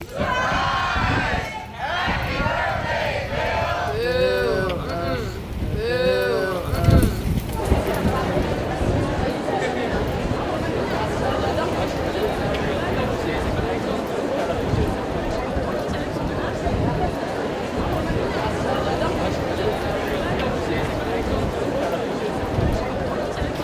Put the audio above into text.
(no speech)